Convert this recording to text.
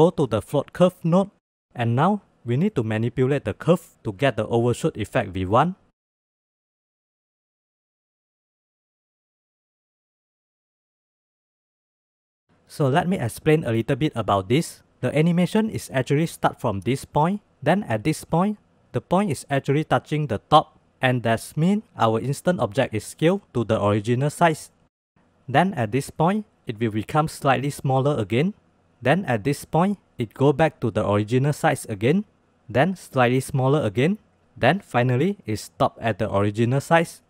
go to the float curve node, and now we need to manipulate the curve to get the overshoot effect we want. So let me explain a little bit about this. The animation is actually start from this point, then at this point, the point is actually touching the top, and that means our instant object is scaled to the original size. Then at this point, it will become slightly smaller again. Then at this point, it go back to the original size again, then slightly smaller again, then finally it stop at the original size.